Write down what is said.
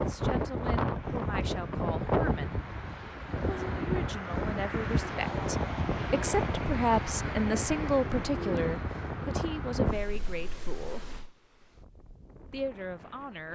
This gentleman, whom I shall call Hermann, was original in every respect, except perhaps in the single particular that he was a very great fool. Theatre of Honor